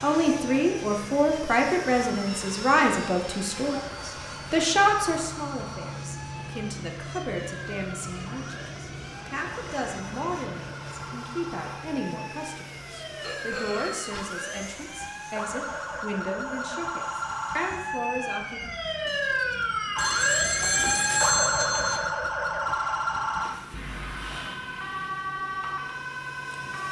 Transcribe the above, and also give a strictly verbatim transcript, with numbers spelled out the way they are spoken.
Only three or four private residences rise above two stories. The shops are small affairs, akin to the cupboards of Damascene arches. Half a dozen modern inns can keep out any more customers. The door serves as entrance, exit, window, and showcase. Ground floor is occupied.